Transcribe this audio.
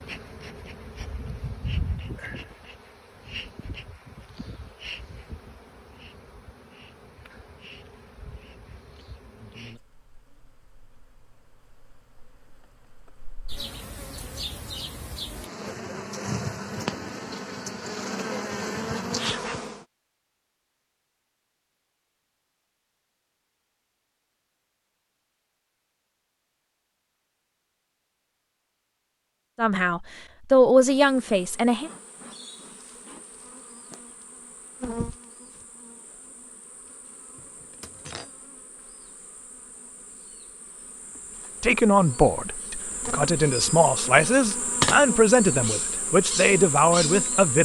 Somehow, though it was a young face and a hand. Taken on board, cut it into small slices, and presented them with it, which they devoured with avidity.